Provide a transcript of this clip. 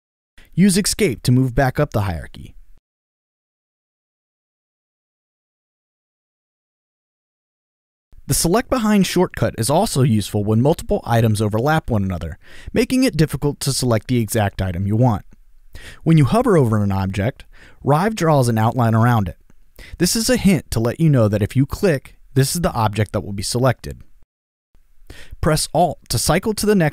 Use Escape to move back up the hierarchy. The Select Behind shortcut is also useful when multiple items overlap one another, making it difficult to select the exact item you want. When you hover over an object, Rive draws an outline around it. This is a hint to let you know that if you click, this is the object that will be selected. Press Alt to cycle to the next